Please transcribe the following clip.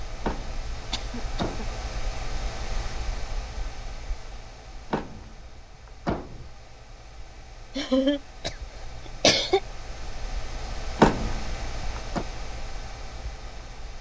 (no speech)